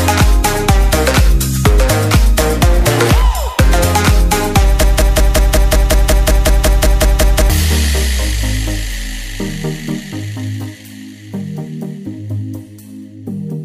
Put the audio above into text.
(no speech)